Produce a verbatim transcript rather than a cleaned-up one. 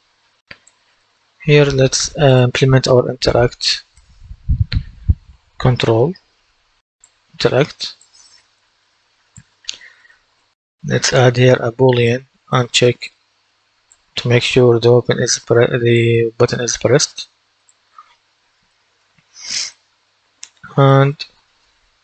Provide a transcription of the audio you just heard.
Here let's uh, implement our interact control. Interact. Let's add here a boolean and check to make sure the open is the button is pressed, and